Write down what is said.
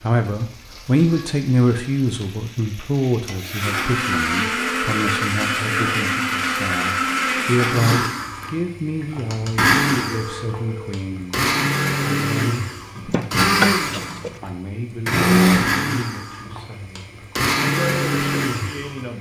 However, when he would take no refusal but implored her to have pity on him, promising not to have dignity to style, he replied, "Give me the eyes of 7 queens, I may believe what you say."